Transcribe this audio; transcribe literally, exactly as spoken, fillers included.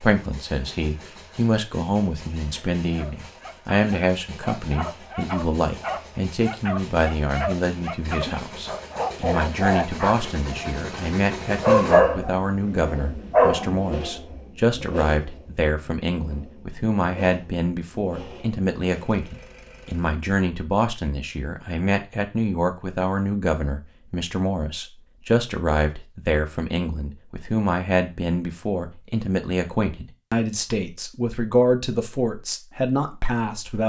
Franklin, says he, you must go home with me and spend the evening. I am to have some company that you will like. And taking me by the arm, he led me to his house. In my journey to Boston this year, I met Kathleen York with our new governor, Mister Morris, just arrived there from England, with whom I had been before intimately acquainted. In my journey to Boston this year, I met at New York with our new governor, Mister Morris, just arrived there from England, with whom I had been before intimately acquainted. The United States, with regard to the forts, had not passed without